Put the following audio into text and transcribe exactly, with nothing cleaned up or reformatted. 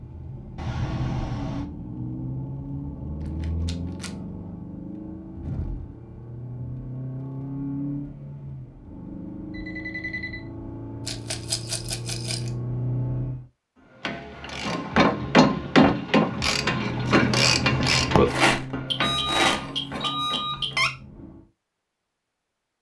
But